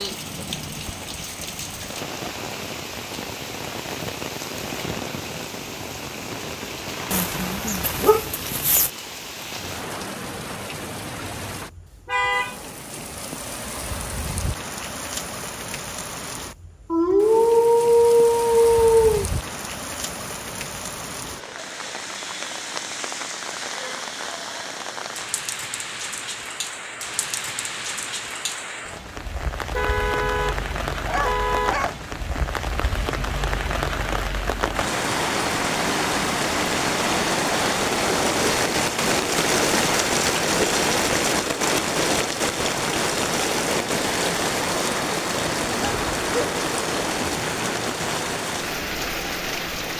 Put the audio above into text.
(no speech)